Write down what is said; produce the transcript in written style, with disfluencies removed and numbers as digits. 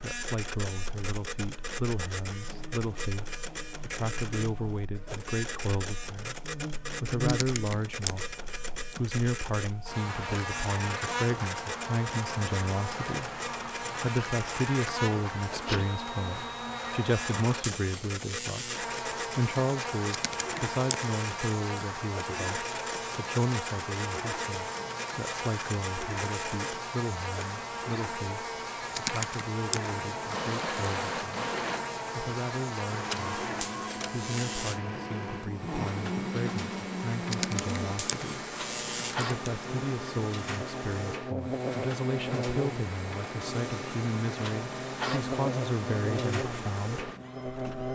that slight girl with her little feet, little hands, little face, attractively overweighted by great coils of hair, with a rather large mouth, whose mere parting seemed to breathe upon you the fragrance of frankness and generosity, had the fastidious soul of an experienced woman. She jested most agreeably, they thought, and Charles Gould, besides knowing thoroughly what he was about, had shown himself very interesting. That slight girl with her little feet, little hands, little face, attractively overweighted by great coils of hair, with a rather large mouth, whose mere parting seemed to breathe upon you the fragrance of frankness and generosity, had the fastidious soul of an experienced woman. The desolation appealed to him like the sight of human misery, whose causes are varied and profound.